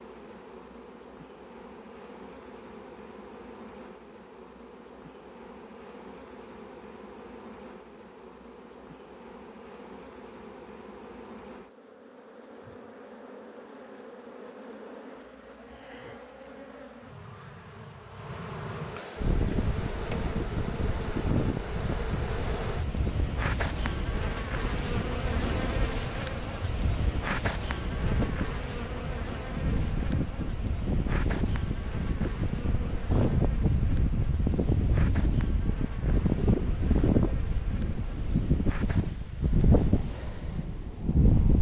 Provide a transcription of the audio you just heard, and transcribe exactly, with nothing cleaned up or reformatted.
(no speech)